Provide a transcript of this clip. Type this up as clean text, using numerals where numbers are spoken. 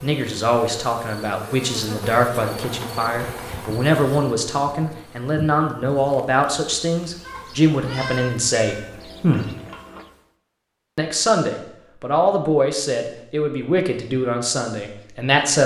Niggers is always talking about witches in the dark by the kitchen fire, but whenever one was talking and letting on to know all about such things, Jim would happen in and say, next Sunday, but all the boys said it would be wicked to do it on Sunday, and that settled